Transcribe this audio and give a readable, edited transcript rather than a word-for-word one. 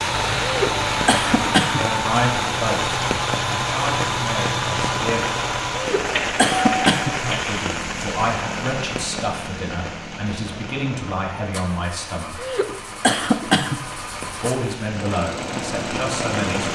I have wretched stuff for dinner, and it is beginning to lie heavy on my stomach. All his men below, except just so many